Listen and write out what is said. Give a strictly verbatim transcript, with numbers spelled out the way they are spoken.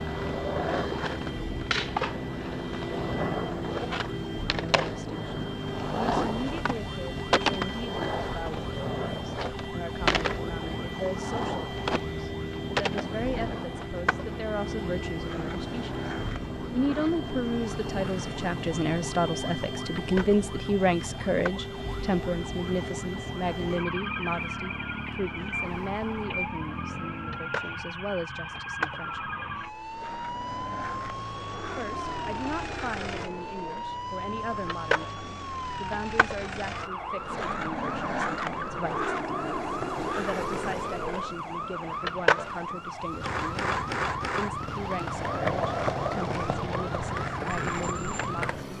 Virtues of another species. You need only peruse the titles of chapters in Aristotle's Ethics to be convinced that he ranks courage, temperance, magnificence, magnanimity, modesty, prudence, and a manly openness in the virtues, as well as justice and friendship. First, I do not find that in the English, or any other modern tongue, the boundaries are exactly fixed between virtues and temperance, rights and duty, or that a precise definition can be given of the one as contradistinguished from the other. Things that he ranks courage, temperance, magnificence, magnanimity, modesty,